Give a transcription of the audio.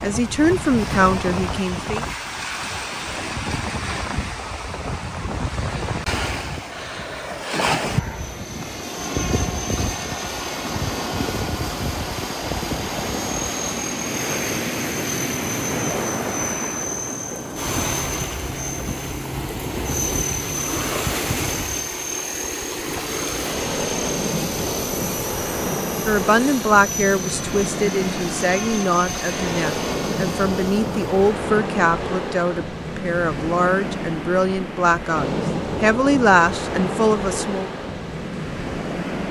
As he turned from the counter, he came face. Her abundant black hair was twisted into a sagging knot at the neck, and from beneath the old fur cap looked out a pair of large and brilliant black eyes, heavily lashed and full of a smoke.